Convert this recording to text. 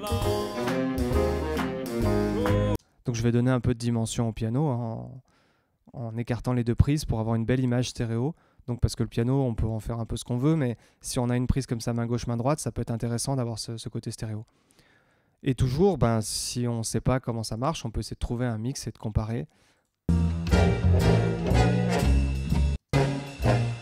Donc je vais donner un peu de dimension au piano en écartant les deux prises pour avoir une belle image stéréo. Donc parce que le piano, on peut en faire un peu ce qu'on veut, mais si on a une prise comme ça, main gauche, main droite, ça peut être intéressant d'avoir ce côté stéréo. Et toujours, si on ne sait pas comment ça marche, on peut essayer de trouver un mix et de comparer.